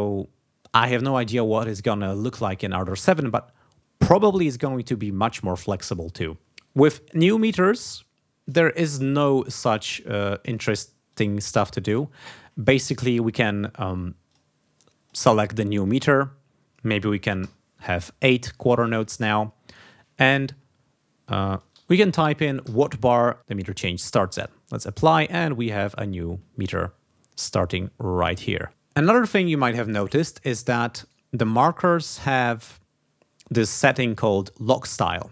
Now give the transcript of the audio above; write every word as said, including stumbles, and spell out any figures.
So I have no idea what it's going to look like in R D R seven, but probably it's going to be much more flexible too. With new meters, there is no such uh, interesting stuff to do. Basically, we can um, select the new meter. Maybe we can have eight quarter notes now. And uh, we can type in what bar the meter change starts at. Let's apply, and we have a new meter starting right here. Another thing you might have noticed is that the markers have this setting called log style.